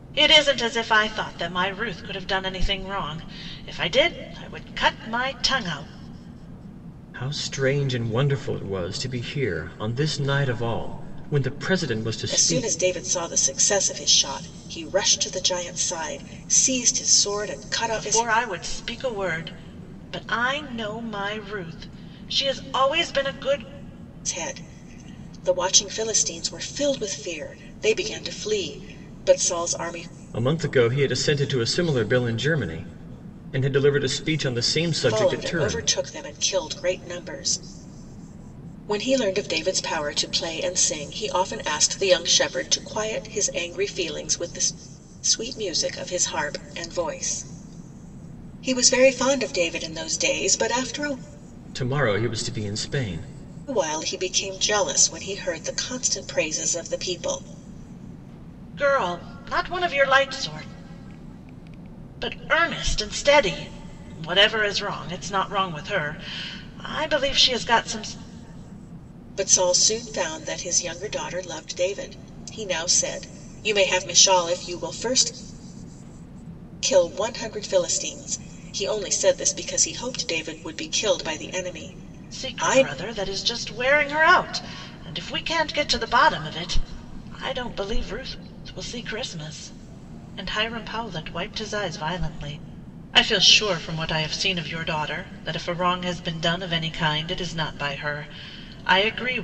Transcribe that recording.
It isn't as if I thought that my Ruth could have done anything wrong. If I did, I would cut my tongue out." How strange and wonderful it was to be here on this night of all, when the President was to speak. As soon as David saw the success of his shot, he rushed to the giant's side, seized his sword, and cut off his... Before I would speak a word. But I know my Ruth. She has always been a good... head. The watching Philistines were filled with fear. They began to flee. But Saul's army... A month ago he had assented to a similar bill in Germany, and had delivered a speech on the same subject at Turin. Overtook them and killed great numbers. When he learned of David's power to play and sing, he often asked the young shepherd to quiet his angry feelings with the sweet music of his harp and voice. He was very fond of David in those days, but after a... Tomorrow he was to be in Spain. A while he became jealous when he heard the constant praises of the people. "Girl, not one of your light sort, but earnest and steady. Whatever is wrong, it's not wrong with her. I believe she has got some..." But Saul soon found that his younger daughter loved David. He now said, "You may have Michal if you will first kill 100 Philistines." He only said this because he hoped David would be killed by the enemy. "Secret, brother, that is just wearing her out. And if we can't get to the bottom of it, I don't believe Ruth will see Christmas." And Hiram Powlett wiped his eyes violently. "I feel sure from what I have seen of your daughter, that if a wrong has been done of any kind, it is not by her. I agree